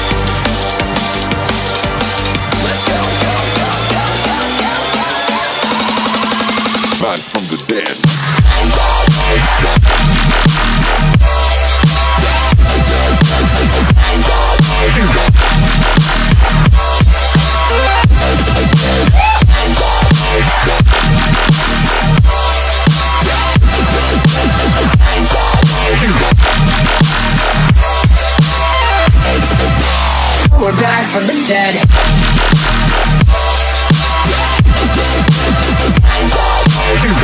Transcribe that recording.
Man from the dead. We're back from the dead.